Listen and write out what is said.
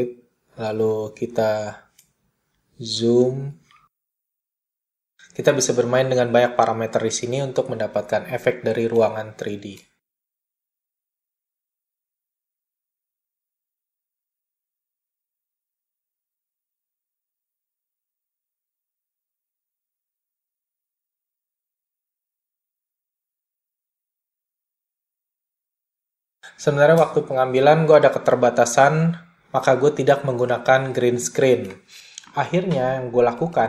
lalu kita zoom. Kita bisa bermain dengan banyak parameter di sini untuk mendapatkan efek dari ruangan 3D. Sebenarnya waktu pengambilan gue ada keterbatasan, maka gue tidak menggunakan green screen. Akhirnya yang gue lakukan